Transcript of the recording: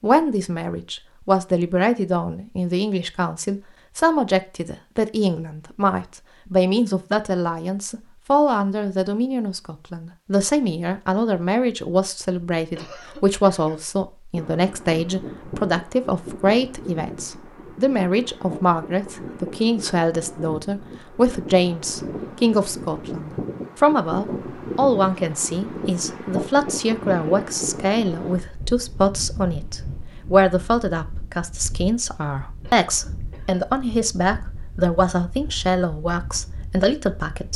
When this marriage was deliberated on in the English Council, some objected that England might, by means of that alliance, fall under the dominion of Scotland. The same year, another marriage was celebrated, which was also, in the next age, productive of great events. The marriage of Margaret, the king's eldest daughter, with James, King of Scotland. From above, all one can see is the flat circular wax scale with 2 spots on it, where the folded-up cast skins are. Legs, and on his back there was a thin shell of wax and a little packet.